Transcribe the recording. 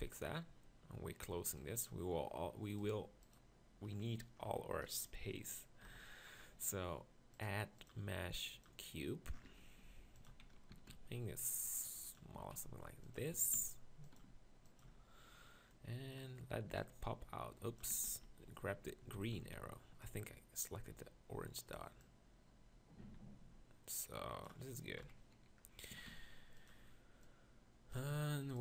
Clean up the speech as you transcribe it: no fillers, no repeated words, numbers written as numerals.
fix that. And we're closing this. We need all our space. So add mesh cube. Making it small, something like this. And let that pop out. Oops. Grab the green arrow. I think I selected the orange dot. So this is good. And